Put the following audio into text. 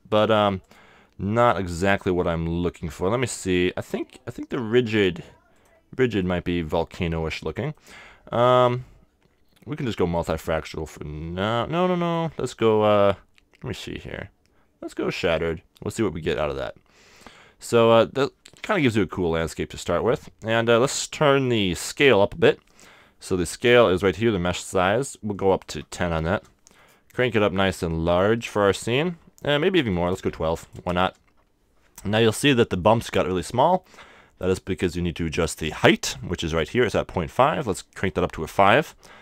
but not exactly what I'm looking for. Let me see. I think the rigid might be volcano-ish looking. We can just go multifractal for now. No. Let's go, let me see here. Let's go shattered. We'll see what we get out of that. So that kind of gives you a cool landscape to start with. And let's turn the scale up a bit. So the scale is right here, the mesh size. We'll go up to 10 on that. Crank it up nice and large for our scene. Maybe even more. Let's go 12. Why not? Now you'll see that the bumps got really small. That is because you need to adjust the height, which is right here. It's at 0.5. Let's crank that up to a 5.